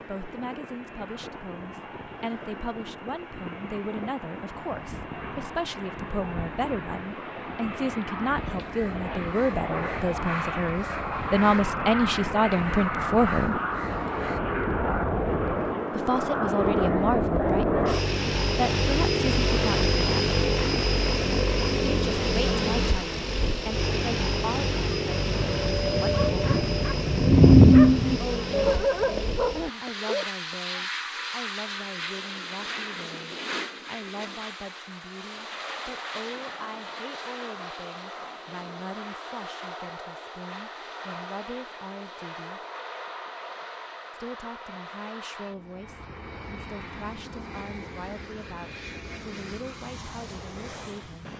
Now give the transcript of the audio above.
Both the magazines published poems, and if they published one poem they would another, of course, especially if the poem were a better one, and Susan could not help feeling that they were better, those poems of hers, than almost any she saw there in print before her. The faucet was already a marvel of brightness, but perhaps Susan could not look at that. "You just wait till I tell you, and then you'll all agree that you think it's a wonderful poem." "Oh, yes, I love thy way, I love thy wing, lofty lily. I love thy budsome beauty, but oh, I hate o'er anything Thy mud and slush, you gentle spring, when lovers are a duty." Still talked in a high, shrill voice, and still thrashed his arms wildly about, till the little white powder the nurse gave him